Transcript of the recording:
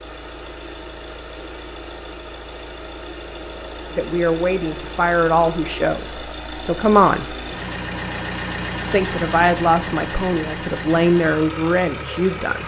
that we are waiting to fire at all who show. So come on. Think that if I had lost my pony, I could have lain there and grinned as you've done.